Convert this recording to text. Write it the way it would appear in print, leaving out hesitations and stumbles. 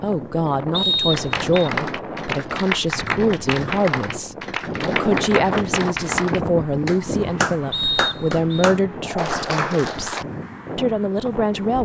O God, not a choice of joy, but of conscious cruelty and hardness! Or could she ever cease to see before her Lucy and Philip, with their murdered trust and hopes, on the little branch railway